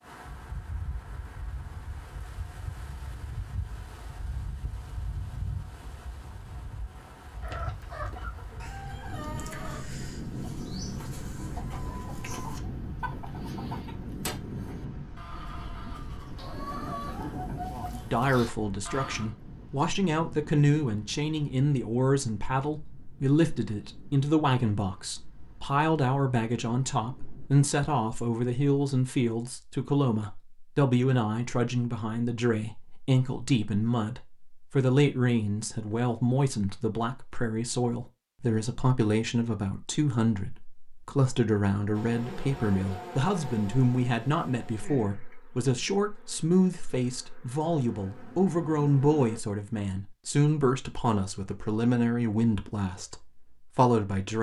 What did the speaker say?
Direful destruction. Washing out the canoe and chaining in the oars and paddle, we lifted it into the wagon box, piled our baggage on top, and set off over the hills and fields to Coloma, W and I trudging behind the dray, ankle deep in mud, for the late rains had well moistened the black prairie soil. There is a population of about 200, clustered around a red paper mill. The husband, whom we had not met before, was a short, smooth-faced, voluble, overgrown boy sort of man, soon burst upon us with a preliminary wind blast, followed by